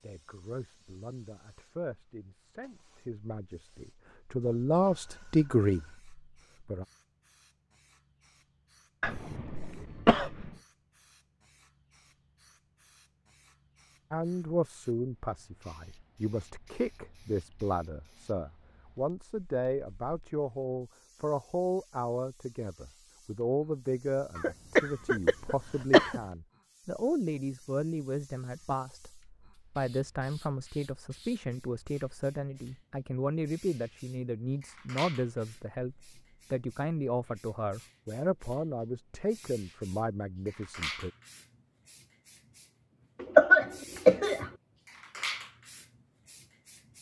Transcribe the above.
Their gross blunder at first incensed his Majesty to the last degree, but and was soon pacified. You must kick this bladder, sir, once a day about your hall for a whole hour together, with all the vigour and activity you possibly can. The old lady's worldly wisdom had passed by this time from a state of suspicion to a state of certainty. I can only repeat that she neither needs nor deserves the help that you kindly offer to her. Whereupon I was taken from my magnificent